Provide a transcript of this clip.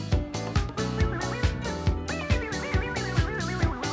(no speech)